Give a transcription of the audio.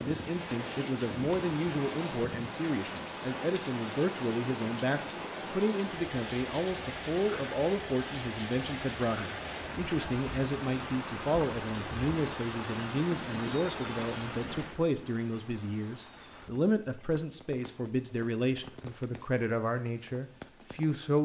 In this instance, it was of more than usual import and seriousness, as Edison was virtually his own backer, putting into the company almost the whole of all the fortune his inventions had brought him. Interesting as it might be to follow at length the numerous phases of ingenious and resourceful development that took place during those busy years, the limit of present space forbids their relation, and for the credit of our nature, few so